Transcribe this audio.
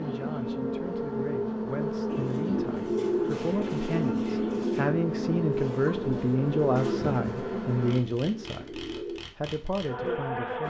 John she returned to the grave, whence, in the meantime, her former companions, having seen and conversed with the angel outside and the angel inside, had departed to find their friend.